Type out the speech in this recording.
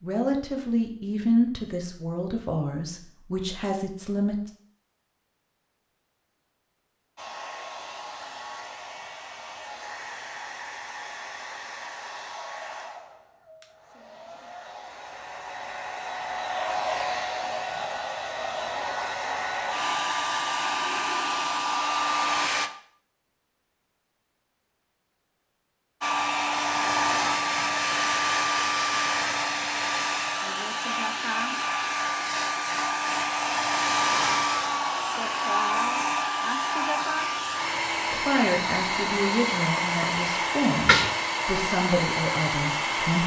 relatively even to this world of ours, which has its limits. After the original, and that was formed for somebody or other